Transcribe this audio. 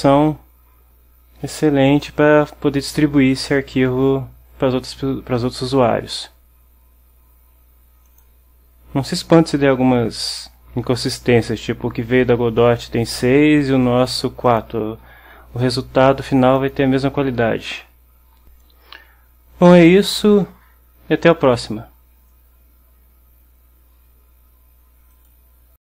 excelente para poder distribuir esse arquivo para os outros usuários. Não se espante se der algumas inconsistências, tipo o que veio da Godot tem 6 e o nosso 4. O resultado final vai ter a mesma qualidade. Bom, é isso e até a próxima.